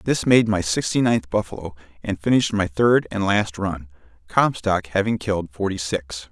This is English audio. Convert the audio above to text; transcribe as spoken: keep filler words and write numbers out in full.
This made my sixty-ninth buffalo and finished my third and last run, Comstock having killed forty-six.